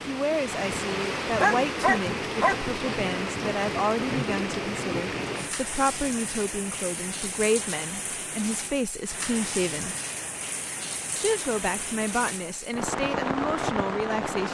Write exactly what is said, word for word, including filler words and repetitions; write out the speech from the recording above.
He wears, I see, that white tunic with purple bands that I have already begun to consider the proper utopian clothing for grave men, and his face is clean-shaven. Should go back to my botanist in a state of emotional relaxation.